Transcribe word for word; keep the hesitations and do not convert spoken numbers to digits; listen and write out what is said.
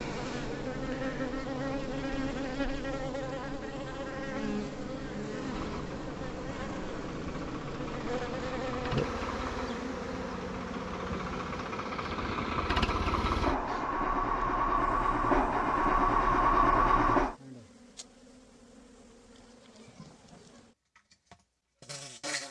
(no speech)